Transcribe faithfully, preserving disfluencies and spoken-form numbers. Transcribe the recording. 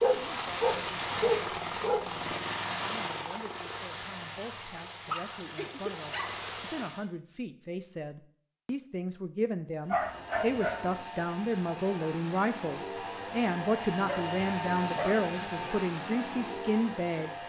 Both passed directly in front of us, within a hundred feet, they said. These things were given them. They were stuffed down their muzzle-loading rifles, and what could not be rammed down the barrels was put in greasy skin bags.